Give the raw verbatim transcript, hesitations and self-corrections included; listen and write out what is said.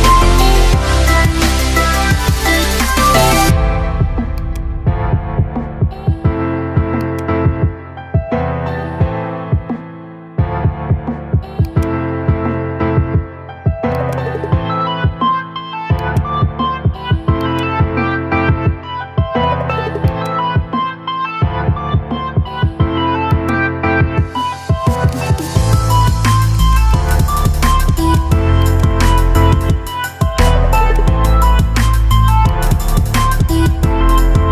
(no speech)